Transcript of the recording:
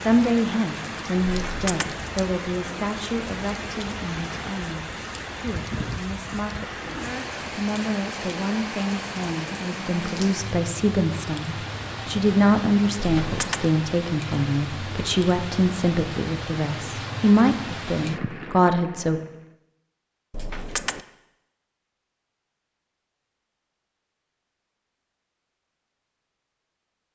Someday hence, when he is dead, there will be a statue erected in his honor here in this marketplace, to commemorate the one famous man who has been seduced by Siebenstein. She did not understand what was being taken from her, but she wept in sympathy with the rest. He might have been. God had so